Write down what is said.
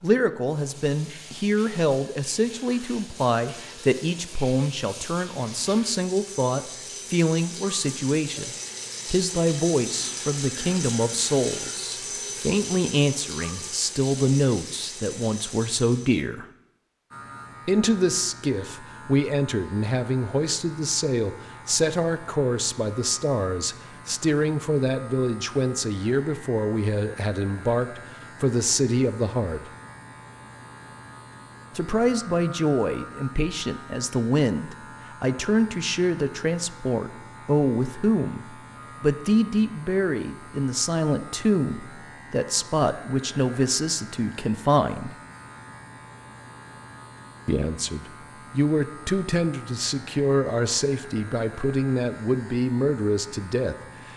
Lyrical has been here held essentially to imply that each poem shall turn on some single thought, feeling, or situation. 'Tis thy voice from the kingdom of souls, faintly answering still the notes that once were so dear. Into this skiff we entered, and having hoisted the sail, set our course by the stars, steering for that village whence a year before we had embarked for the city of the heart. Surprised by joy, impatient as the wind, I turned to share the transport, oh, with whom? But thee deep buried in the silent tomb, that spot which no vicissitude can find. He answered, you were too tender to secure our safety by putting that would-be murderess to death.